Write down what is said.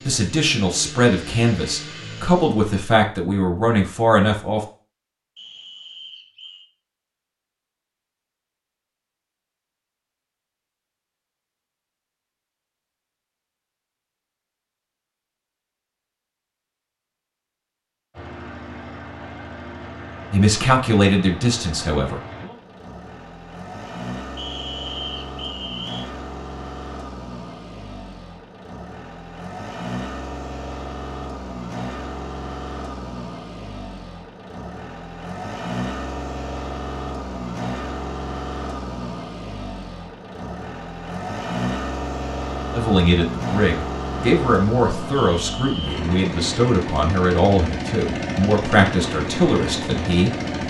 This additional spread of canvas, coupled with the fact that we were running far enough off They miscalculated their distance, however. Leveling it at the brig gave her a more thorough scrutiny than we had bestowed upon her at Albany, too. A more practiced artillerist than he,